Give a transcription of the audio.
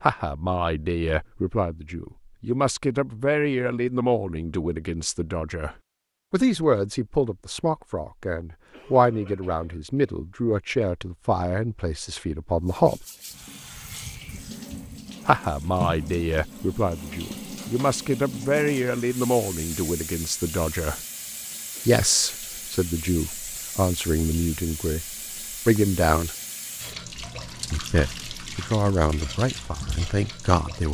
"Ha, my dear," replied the Jew, "you must get up very early in the morning to win against the Dodger." With these words he pulled up the smock-frock, and, winding it around his middle, drew a chair to the fire and placed his feet upon the hob. "Ha, my dear," replied the Jew, "you must get up very early in the morning to win against the Dodger." "Yes," said the Jew, answering the mute inquiry. "Bring him down." He said, to draw around the bright fire and thank God they were